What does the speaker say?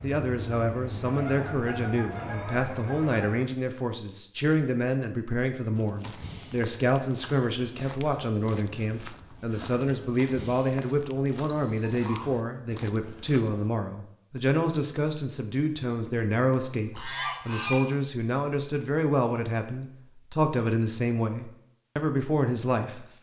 The others, however, summoned their courage anew and passed the whole night arranging their forces, cheering the men, and preparing for the morn. Their scouts and skirmishers kept watch on the northern camp, and the Southerners believed that while they had whipped only one army the day before, they could whip 2 on the morrow. The generals discussed in subdued tones their narrow escape, and the soldiers, who now understood very well what had happened, talked of it in the same way. Never before in his life,